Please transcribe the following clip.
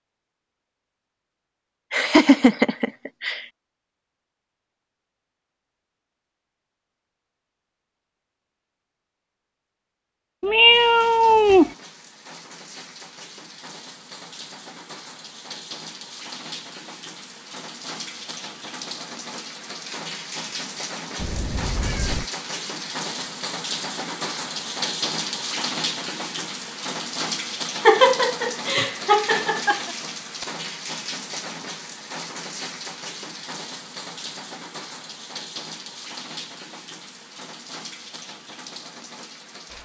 Meow.